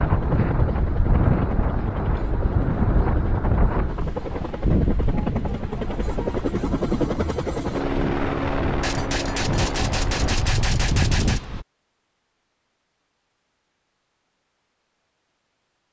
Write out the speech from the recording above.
(no speech)